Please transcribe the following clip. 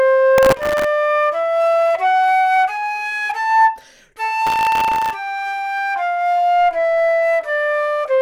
(no speech)